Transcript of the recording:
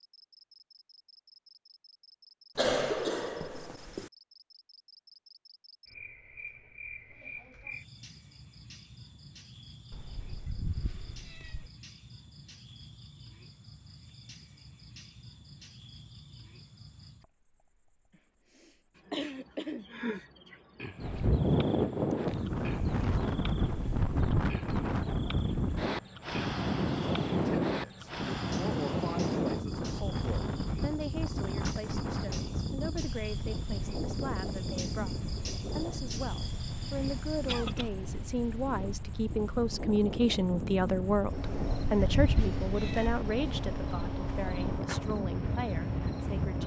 10 minutes. 4 or 5 slices of salt pork. Then they hastily replaced the stones, and over the grave they placed the slab that they had brought. And this was well, for in the good old days it seemed wise to keep in close communication with the other world, and the church people would have been outraged at the thought of burying a strolling player in that sacred